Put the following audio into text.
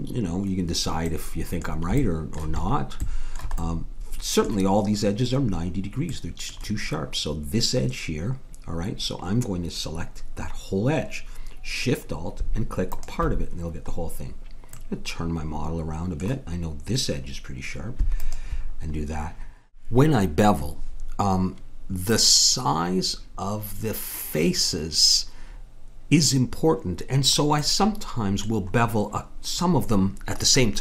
you know, you can decide if you think I'm right or not. Certainly all these edges are 90 degrees. They're too sharp. So this edge here, all right, so I'm going to select that whole edge. Shift-Alt and click part of it, and it'll get the whole thing. I'm going to turn my model around a bit. I know this edge is pretty sharp, and do that. When I bevel, the size of the faces is important, and so I sometimes will bevel some of them at the same time.